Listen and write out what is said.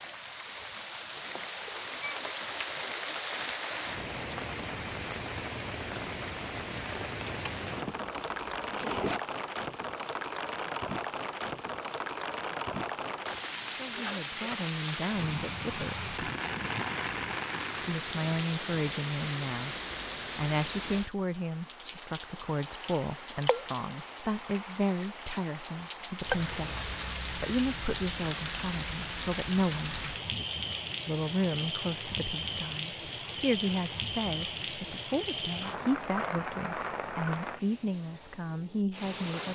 He had trodden them down into slippers. She was smiling encouragingly now, and as she came toward him she struck the chords full and strong. "That is very tiresome," said the Princess, "but you must put yourselves in front of me so that no one can see." Little room close to the pigsties. Here he had to stay, but the whole day he sat working, and when evening was come he had made a